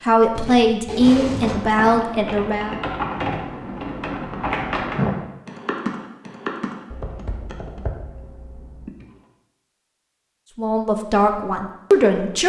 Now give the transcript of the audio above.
how it played in and about and around. Swarm of dark ones. Children